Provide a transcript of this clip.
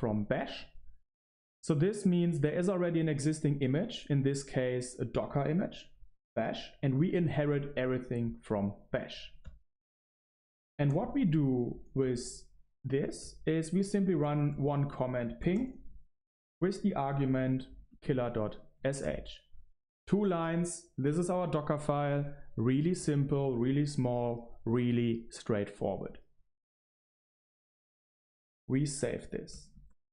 from bash. So this means there is already an existing image, in this case a Docker image, bash, and we inherit everything from bash. And what we do with this is we simply run one command ping with the argument killer.sh. 2 lines, this is our Docker file, really simple, really small, really straightforward. We save this.